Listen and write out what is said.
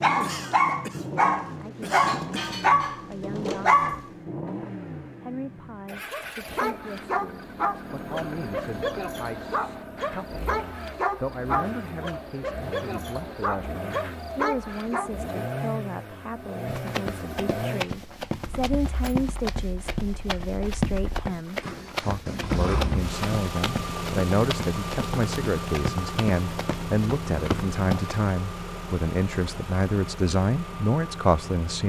A young dog. Henry Pye should choose whiskey. What all means is Pye's healthy, though I remember having tasted that he left the restaurant. He and his one sister curled up happily against a big tree, setting tiny stitches into a very straight hem. Talking slowly became silent again, but I noticed that he kept my cigarette case in his hand and looked at it from time to time, with an interest that neither its design nor its costliness seemed